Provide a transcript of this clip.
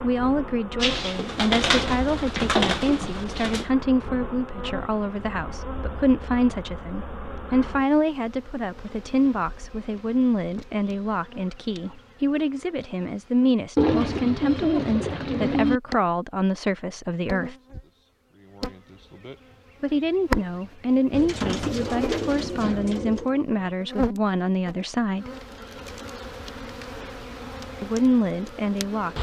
We all agreed joyfully, and as the title had taken our fancy, we started hunting for a blue pitcher all over the house, but couldn't find such a thing, and finally had to put up with a tin box with a wooden lid and a lock and key. He would exhibit him as the meanest, most contemptible insect that ever crawled on the surface of the earth. But he didn't know, and in any case he would like to correspond on these important matters with one on the other side. A wooden lid and a lock